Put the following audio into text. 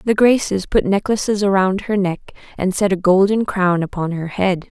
The Graces put necklaces around her neck and set a golden crown upon her head.